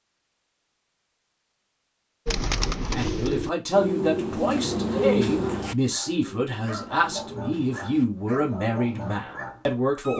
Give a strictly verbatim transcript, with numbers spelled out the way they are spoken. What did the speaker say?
And will if I tell you that twice today Miss Seafoot has asked me if you were a married man that worked for